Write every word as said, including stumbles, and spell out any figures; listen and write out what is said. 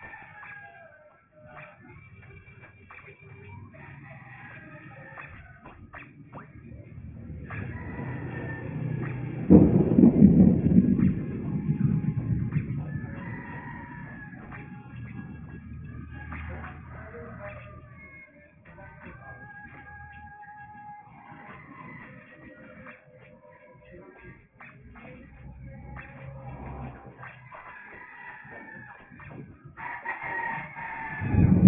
(no speech)